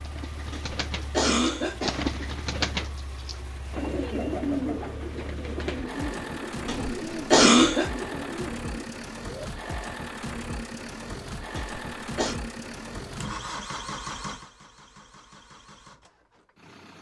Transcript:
(no speech)